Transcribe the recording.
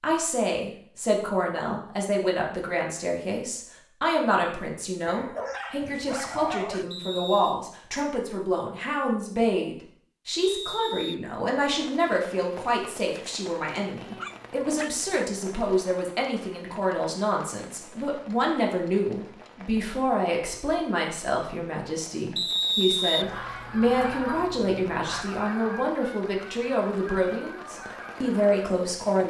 "I say," said Coronel as they went up the grand staircase, "I am not a prince, you know." Handkerchiefs fluttered to them from the walls, trumpets were blown, hounds bayed. "She's clever, you know, and I should never feel quite safe if she were my enemy." It was absurd to suppose there was anything in Coronel's nonsense, but one never knew. "Before I explain myself, Your Majesty," he said, "may I congratulate Your Majesty on your wonderful victory over the Barodians?" "Be very close, Coronel,"